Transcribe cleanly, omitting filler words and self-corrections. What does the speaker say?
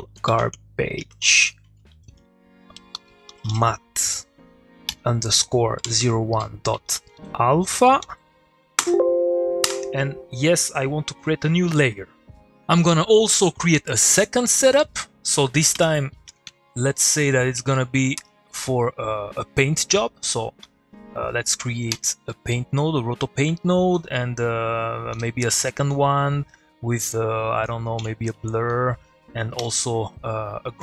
garbage mat underscore 01.alpha. And yes, I want to create a new layer. I'm gonna also create a second setup. So this time, let's say that it's gonna be for a paint job. So let's create a paint node, a roto paint node, and maybe a second one with I don't know, maybe a blur and also a